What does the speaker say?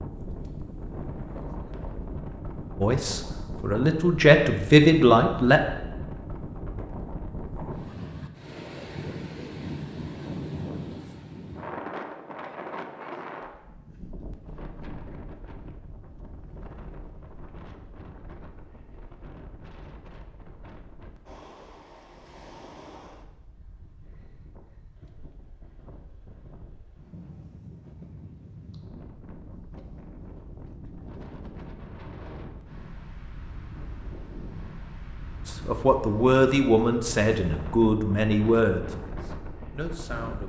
Voice for a little jet of vivid light of what the worthy woman said in a good many words. No sound of